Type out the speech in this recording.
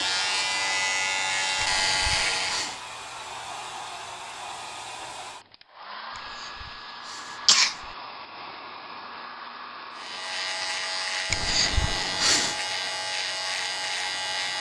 (no speech)